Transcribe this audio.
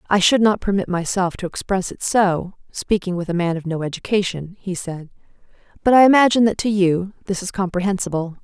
I should not permit myself to express it so, speaking with a man of no education, he said. But I imagine that to you this is comprehensible.